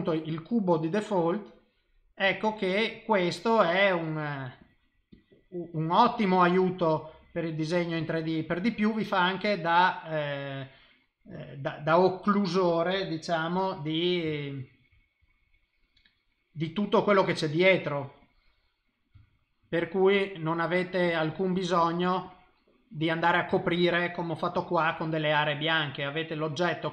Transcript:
il cubo di default, ecco che questo è un ottimo aiuto per il disegno in 3D. Per di più vi fa anche da occlusore, diciamo, di tutto quello che c'è dietro, per cui non avete alcun bisogno di andare a coprire, come ho fatto qua, con delle aree bianche. Avete l'oggetto